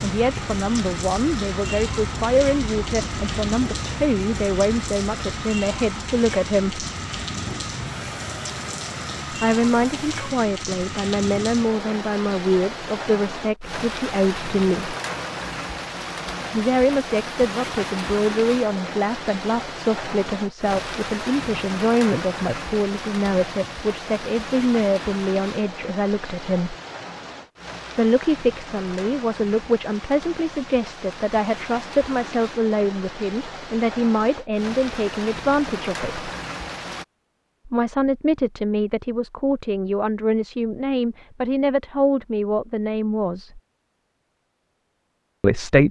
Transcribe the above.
And yet for number 1, they will go through fire and water, and for number 2, they won't so much as turn their heads to look at him. I reminded him quietly, by my manner more than by my words, of the respect which he owed to me. Miserrimus Dexter dropped his embroidery on his lap and laughed softly to himself with an impish enjoyment of my poor little narrative, which set every nerve in me on edge as I looked at him. The look he fixed on me was a look which unpleasantly suggested that I had trusted myself alone with him, and that he might end in taking advantage of it. My son admitted to me that he was courting you under an assumed name, but he never told me what the name was. State